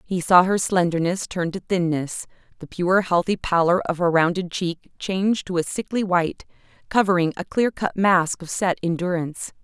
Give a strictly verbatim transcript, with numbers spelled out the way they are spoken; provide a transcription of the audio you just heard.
He saw her slenderness turn to thinness, the pure, healthy pallor of her rounded cheek change to a sickly white, covering a clear-cut mask of set endurance.